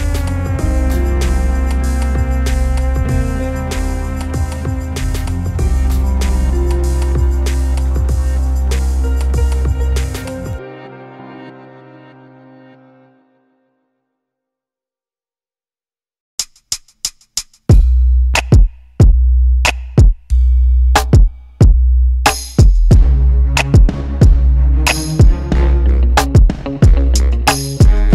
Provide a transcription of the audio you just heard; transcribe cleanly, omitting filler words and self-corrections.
(no speech)